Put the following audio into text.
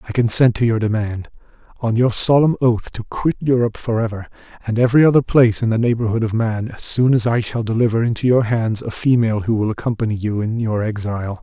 I consent to your demand, on your solemn oath to quit Europe forever, and every other place in the neighborhood of man, as soon as I shall deliver into your hands a female who will accompany you in your exile.